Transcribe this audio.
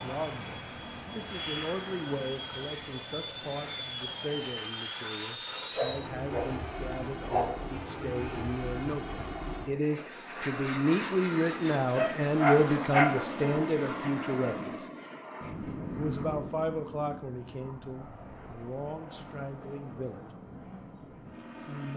Log. This is an orderly way of collecting such parts of the surveying material as has been scattered on each day in your notebook. It is to be neatly written out and will become the standard of future reference. It was about 5 o'clock when we came to a long, straggling village.